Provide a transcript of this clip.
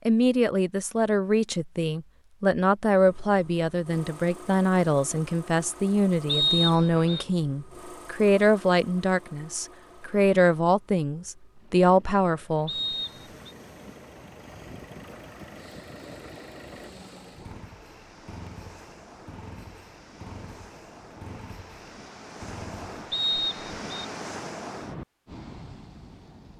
Immediately this letter reacheth thee, let not thy reply be other than to break thine idols and confess the unity of the all-knowing King, Creator of light and darkness, Creator of all things, the all-powerful.